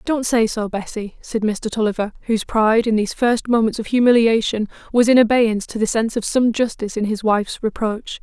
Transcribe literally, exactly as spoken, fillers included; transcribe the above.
"Don't say so, Bessie," said Mister Tulliver, whose pride in these first moments of humiliation was in abeyance to the sense of some justice in his wife's reproach.